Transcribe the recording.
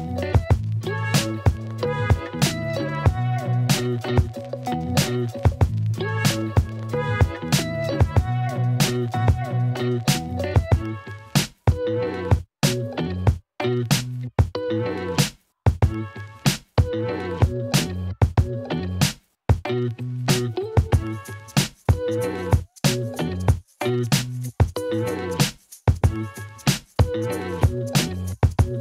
(no speech)